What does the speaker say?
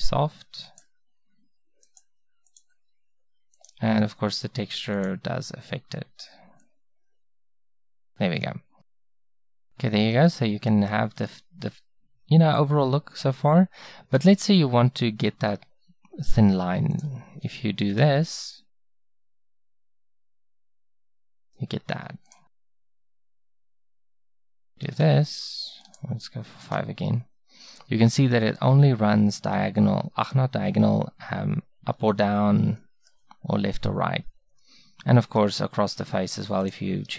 soft. And of course the texture does affect it. There we go. Okay, there you go. So you can have the overall look so far. But let's say you want to get that thin line. If you do this, you get that. Do this. Let's go for 5 again. You can see that it only runs diagonal, not diagonal, up or down, or left or right. And of course across the face as well if you choose